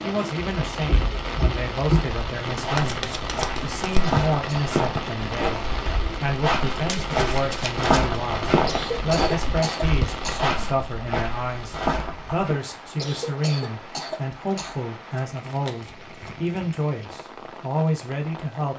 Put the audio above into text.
He was even ashamed when they boasted of their misdoings, to seem more innocent than they, and would pretend to be worse than he really was, lest his prestige should suffer in their eyes. To others she was serene and hopeful as of old, even joyous, always ready to help